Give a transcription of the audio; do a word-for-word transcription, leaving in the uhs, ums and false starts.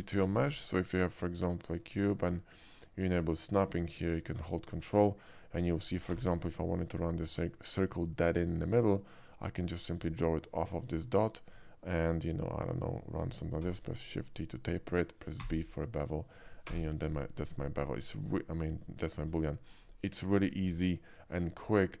to your mesh. So if you have, for example, a cube and you enable snapping here, you can hold control and you'll see, for example, if I wanted to run this circle dead in the middle, I can just simply draw it off of this dot and, you know, I don't know, run something like this, press Shift T to taper it, press B for a bevel, and, you know, then my, that's my bevel. It's, I mean, that's my boolean. It's really easy and quick